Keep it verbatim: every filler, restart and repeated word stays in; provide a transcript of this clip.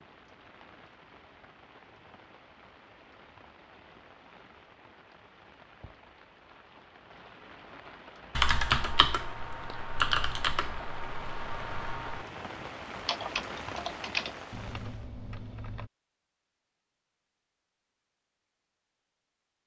(no speech)